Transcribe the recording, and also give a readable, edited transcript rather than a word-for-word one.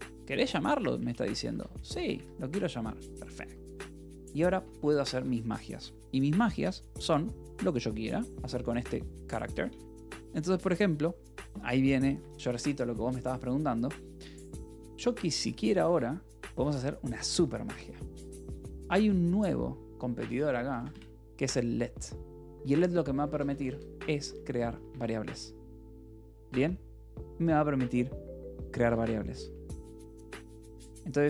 ¿Querés llamarlo? Me está diciendo. Sí, lo quiero llamar. Perfecto. Y ahora puedo hacer mis magias. Y mis magias son lo que yo quiera hacer con este character. Entonces, por ejemplo, ahí viene, yo recito lo que vos me estabas preguntando. Yo que siquiera ahora podemos hacer una super magia. Hay un nuevo competidor acá, que es el let. Y el let lo que me va a permitir es crear variables. ¿Bien? Me va a permitir crear variables. Entonces,